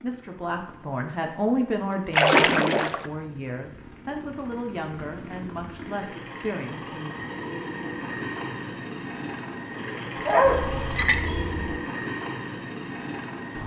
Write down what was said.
Mr. Blackthorne had only been ordained for 4 years and was a little younger and much less experienced.